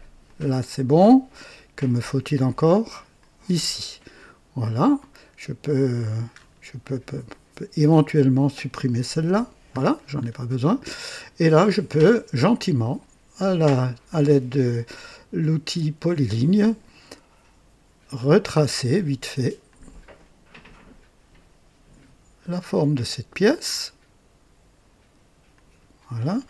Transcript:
Là, c'est bon. Que me faut-il encore? Ici. Voilà. Je peux éventuellement supprimer celle-là. Voilà, j'en ai pas besoin. Et là, je peux gentiment, à l'aide de l'outil polyligne, retracer vite fait la forme de cette pièce. Voilà.